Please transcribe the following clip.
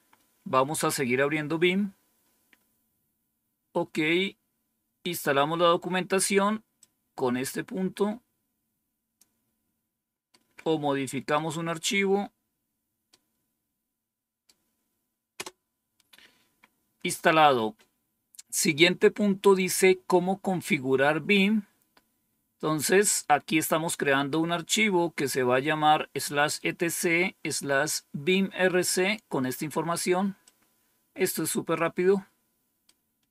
Vamos a seguir abriendo BIM. Ok, instalamos la documentación con este punto o modificamos un archivo. Instalado. Siguiente punto dice cómo configurar BIM. Entonces aquí estamos creando un archivo que se va a llamar /etc/BIMRC con esta información. Esto es súper rápido.